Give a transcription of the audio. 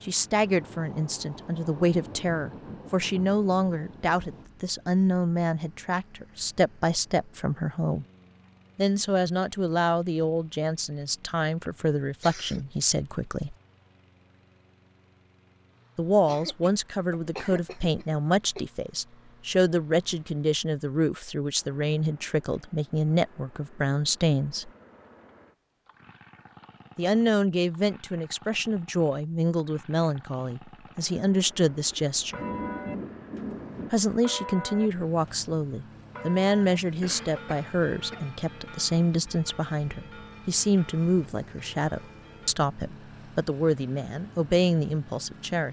She staggered for an instant under the weight of terror, for she no longer doubted that this unknown man had tracked her step by step from her home. Then, so as not to allow the old Jansenist time for further reflection, he said quickly, "The walls, once covered with a coat of paint now much defaced, showed the wretched condition of the roof through which the rain had trickled, making a network of brown stains." The unknown gave vent to an expression of joy mingled with melancholy as he understood this gesture. Presently she continued her walk slowly. The man measured his step by hers and kept at the same distance behind her. He seemed to move like her shadow. Stop him. But the worthy man, obeying the impulse of charity,